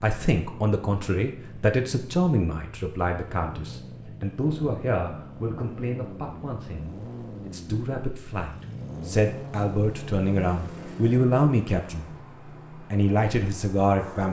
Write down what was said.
"I think, on the contrary, that it's a charming night," replied the Countess, "and those who are here will complain of but one thing." "It's too rapid flight," said Albert, turning round. "Will you allow me, Captain?" And he lighted his cigar at Vampa.